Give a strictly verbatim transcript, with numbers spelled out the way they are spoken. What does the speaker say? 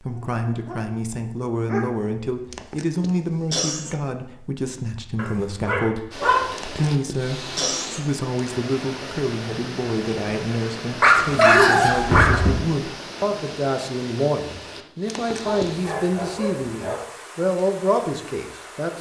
From crime to crime he sank lower and lower until it is only the mercy of God which has snatched him from the scaffold. To me, sir, he was always the little curly-headed boy that I had nursed and played with as an elder sister would. Talk with Darcy in the morning, and if I find he's been deceiving you, well, I'll drop his case. That's